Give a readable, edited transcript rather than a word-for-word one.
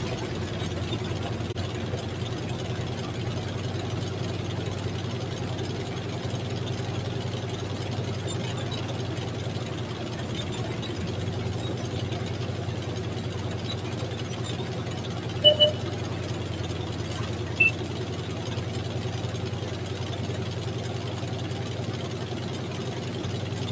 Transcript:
(no speech)